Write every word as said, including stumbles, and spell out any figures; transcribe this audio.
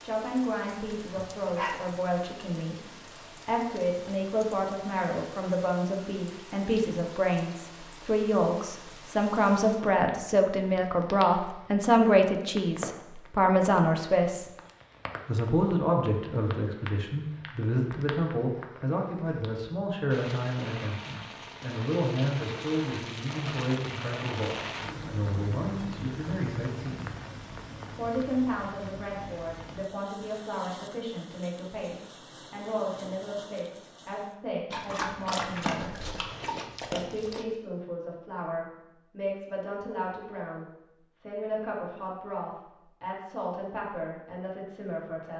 Chop and grind pieces of roast or boiled chicken meat. Add to it an equal part of marrow from the bones of beef and pieces of brains, three yolks, some crumbs of bread soaked in milk or broth, and some grated cheese, Parmesan or Swiss. The supposed object of the expedition, the visit to the temple, has occupied but a small share of the time and attention, and the little hand was filled with amusing toys and trifles all, no remarks with the merry sightseeing. Pour the compound on the breadboard with a quantity of flour sufficient to make a paste, and roll it in little sticks as thick as a small finger. Add two teaspoonfuls of flour, mix but don't allow to brown. Thin with a cup of hot broth, add salt and pepper and let it simmer for ten